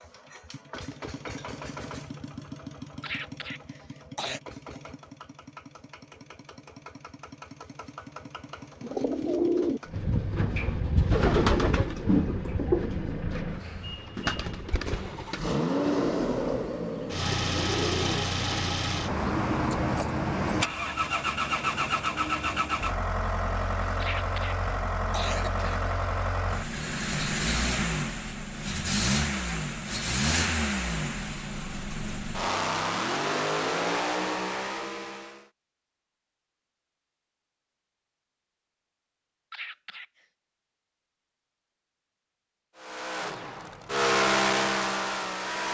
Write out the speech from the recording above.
(no speech)